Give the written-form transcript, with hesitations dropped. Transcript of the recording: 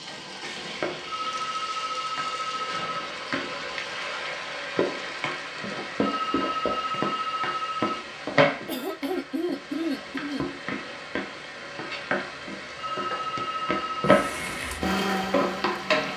(no speech)